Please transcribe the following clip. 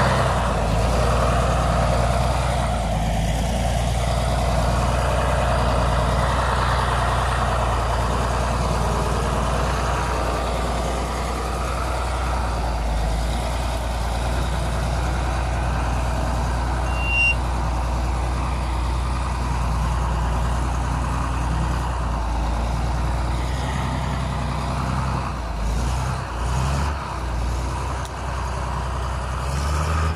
(no speech)